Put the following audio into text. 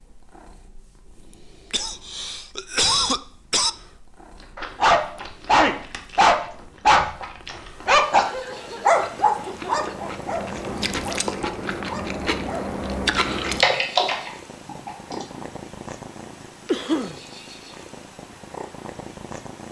(no speech)